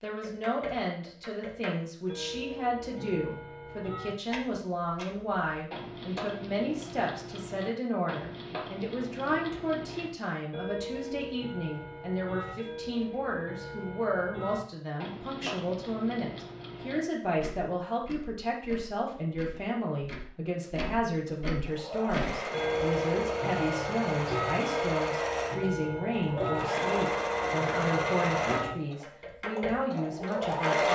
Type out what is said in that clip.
There was no end to the things which she had to do, for the kitchen was long and wide, and took many steps to set it in order, and it was drawing toward tea time of a Tuesday evening, and there were 15 boarders who were, most of them, punctual to a minute. Here is advice that will help you protect yourself and your family against the hazards of winter storms: blizzards, heavy snows, ice storms, freezing rain, or sleet, and other foreign countries. We now use much of those